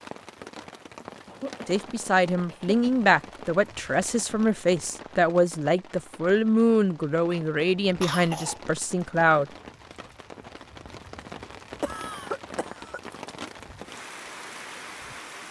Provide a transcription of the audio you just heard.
Safe beside him, flinging back the wet tresses from her face that was like the full moon glowing radiant behind a dispersing cloud.